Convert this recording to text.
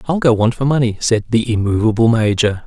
"I'll go on for money," said the immovable Major.